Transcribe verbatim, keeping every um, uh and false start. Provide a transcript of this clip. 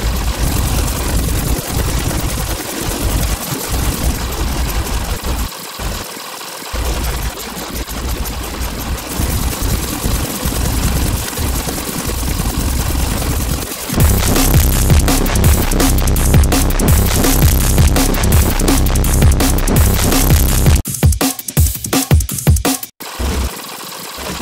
(no speech)